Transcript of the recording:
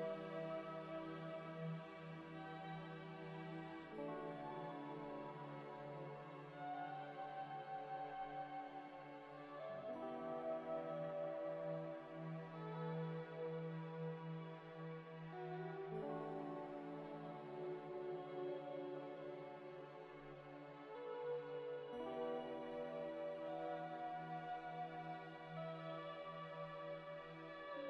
(no speech)